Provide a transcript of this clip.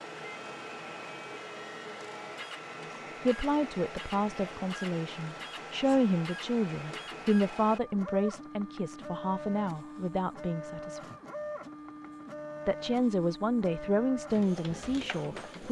He applied to it the plaster of consolation, showing him the children, whom the father embraced and kissed for half an hour without being satisfied. That Cienzo was one day throwing stones on the seashore